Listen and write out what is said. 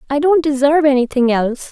I don't deserve anything else.